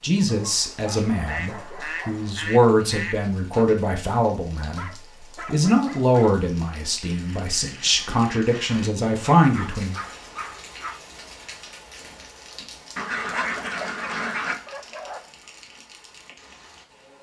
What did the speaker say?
Jesus, as a man, whose words have been recorded by fallible men, is not lowered in my esteem by such contradictions as I find between